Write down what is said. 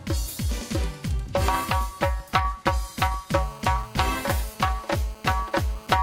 (no speech)